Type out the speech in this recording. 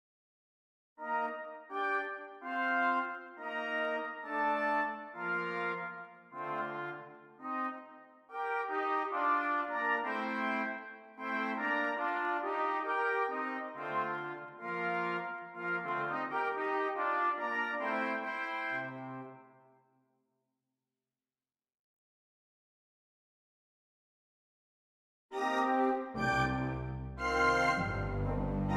(no speech)